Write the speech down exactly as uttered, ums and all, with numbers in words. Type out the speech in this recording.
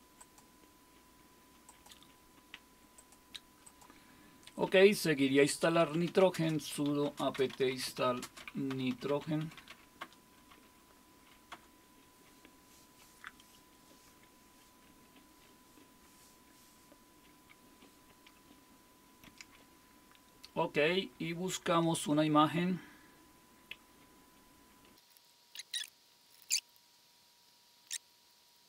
Ok, seguiría instalar nitrogen, sudo apt install nitrogen. Ok, y buscamos una imagen.